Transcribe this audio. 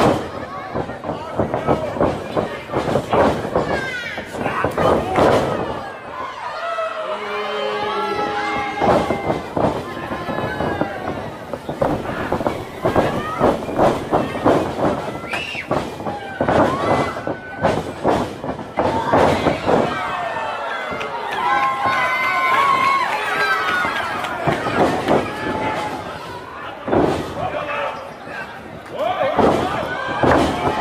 (no speech)